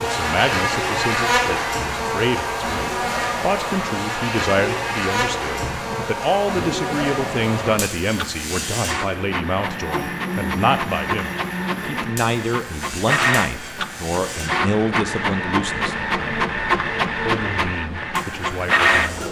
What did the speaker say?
Sir Magnus, it was hinted that he was afraid of his wife, but in truth he desired to be understood that all the disagreeable things done at the embassy were done by Lady Mountjoy, and not by him. Keep neither a blunt knife nor an ill-disciplined looseness. Which his wife was